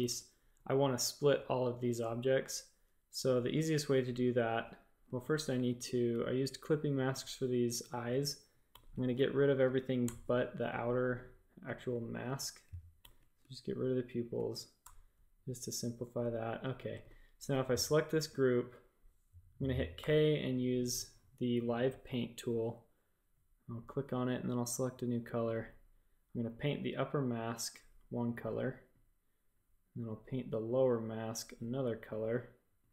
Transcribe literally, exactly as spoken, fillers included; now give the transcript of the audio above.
piece, I want to split all of these objects. So the easiest way to do that, well, first I need to, I used clipping masks for these eyes. I'm going to get rid of everything but the outer actual mask. Just get rid of the pupils, just to simplify that. Okay, so now if I select this group, I'm going to hit K and use the Live Paint tool. I'll click on it and then I'll select a new color. I'm going to paint the upper mask one color, and then I'll paint the lower mask another color.